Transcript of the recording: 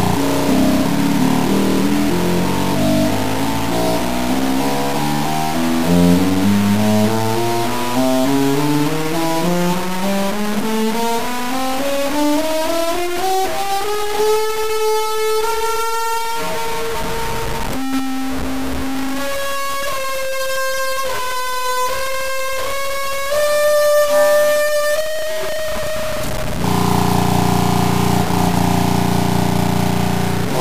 (no speech)